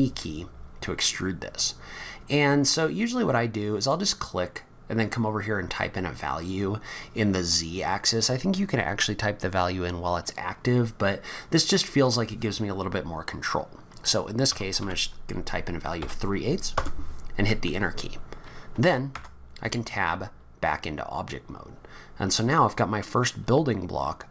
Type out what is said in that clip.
key to extrude this. And so usually what I do is I'll just click and then come over here and type in a value in the Z axis. I think you can actually type the value in while it's active, but this just feels like it gives me a little bit more control. So in this case, I'm just going to type in a value of 3/8 and hit the enter key. Then I can tab back into object mode. And so now I've got my first building block